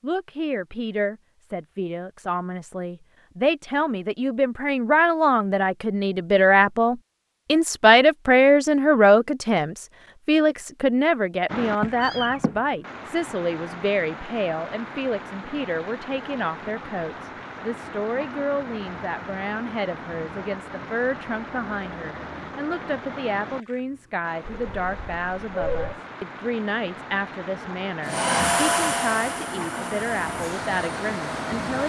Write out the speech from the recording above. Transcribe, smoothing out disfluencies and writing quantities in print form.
"Look here, Peter," said Felix ominously. "They tell me that you've been praying right along that I couldn't eat a bitter apple." In spite of prayers and heroic attempts, Felix could never get beyond that last bite. Cicely was very pale, and Felix and Peter were taking off their coats. The Story Girl leaned that brown head of hers against the fir trunk behind her, and looked up at the apple-green sky through the dark boughs above us. 3 nights after this manner, he contrived to eat a bitter apple without a grimace until